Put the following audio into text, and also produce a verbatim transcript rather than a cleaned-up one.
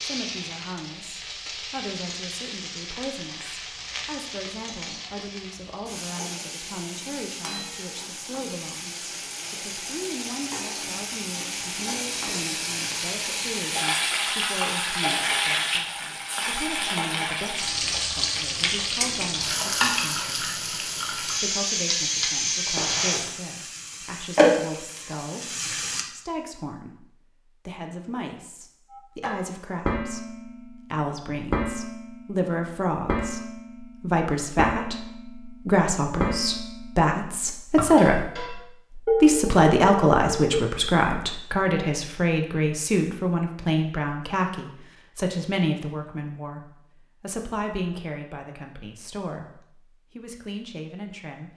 Some of these are harmless, others are to a certain degree poisonous, as for example are the leaves of all the varieties of the plum and cherry tribe to which the sloe belongs, because three and one half thousand years continual experiment on its delicate creation before it was permitted to be affected. The production of the Dutch cultivated is called by us a teaching tree. The cultivation of the plant requires great care. Ashes of wolf's skull, stag's horn, the heads of mice, the eyes of crabs, owl's brains, liver of frogs, viper's fat, grasshoppers, bats, et cetera. These supplied the alkalis which were prescribed. Carded his frayed grey suit for one of plain brown khaki, such as many of the workmen wore, a supply being carried by the company's store. He was clean-shaven and trim,